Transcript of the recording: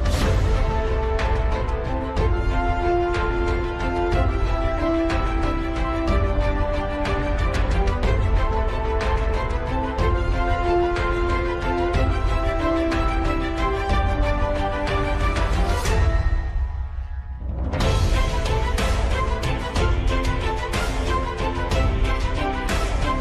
(no speech)